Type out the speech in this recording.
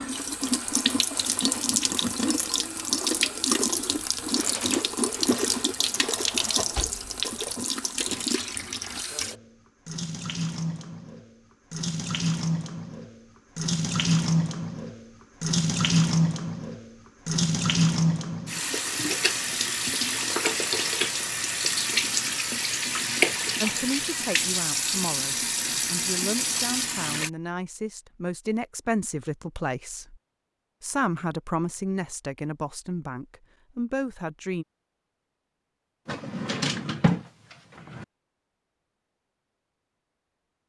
I'm coming to take you out tomorrow, and we'll lunch downtown in the nicest, most inexpensive little place. Sam had a promising nest egg in a Boston bank, and both had dreams.